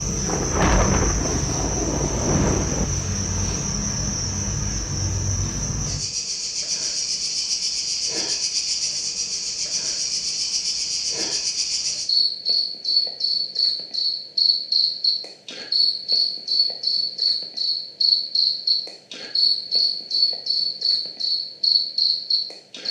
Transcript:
(no speech)